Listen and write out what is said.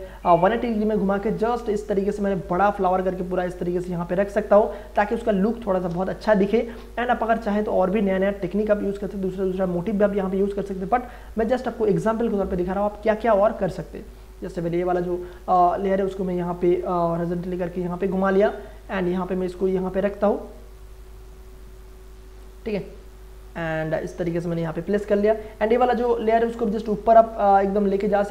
180 degree में घुमा के जस्ट इस तरीके से मैंने बड़ा फ्लावर करके पूरा इस तरीके से यहाँ पे रख सकता हूँ ताकि उसका लुक थोड़ा सा बहुत अच्छा दिखे। एंड आप अगर चाहे तो और भी नया नया टेक्निक आप यूज़ कर सकते, दूसरा मोटिव भी आप यहाँ पे यूज़ कर सकते हैं, बट मैं जस्ट आपको एग्जाम्पल के तौर पर दिखा रहा हूँ आप क्या क्या और कर सकते हैं। जैसे मैंने ये वाला जो लेयर है उसको मैं यहाँ पे हॉरिजॉन्टली करके यहाँ पे घुमा लिया एंड यहाँ पे मैं इसको यहाँ पे रखता हूँ, ठीक है। एंड इस तरीके से मैंने यहाँ पे प्लेस कर लिया। एंड ये वाला जो लेयर है उसको जस्ट ऊपर आप एकदम लेके जा